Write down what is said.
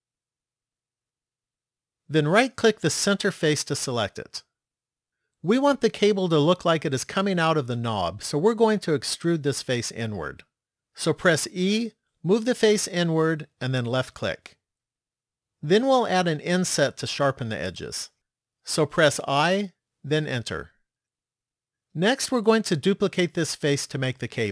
Then right-click the center face to select it. We want the cable to look like it is coming out of the knob, so we're going to extrude this face inward. So press E, move the face inward, and then left-click. Then we'll add an inset to sharpen the edges. So press I, then Enter. Next, we're going to duplicate this face to make the cable.